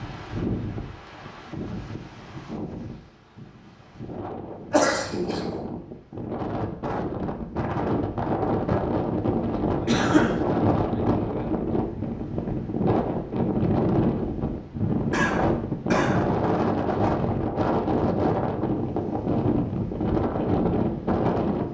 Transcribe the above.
(no speech)